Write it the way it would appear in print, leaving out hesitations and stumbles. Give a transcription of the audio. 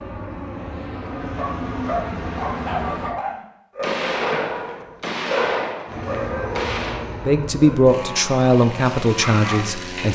Begged to be brought to trial on capital charges and